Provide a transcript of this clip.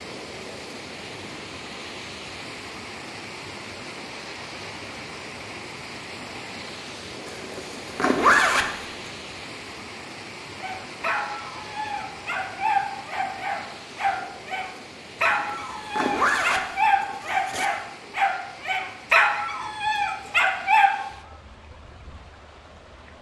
(no speech)